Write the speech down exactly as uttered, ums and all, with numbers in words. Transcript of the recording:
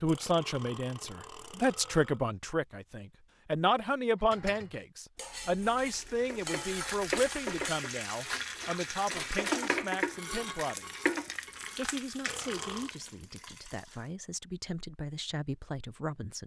To which Sancho made answer, "That's trick upon trick, I think, and not honey upon pancakes. A nice thing it would be for a whipping to come now, on the top of pinching, smacks, and pin-prodding." Yet he was not so egregiously addicted to that vice as to be tempted by the shabby plight of Robinson.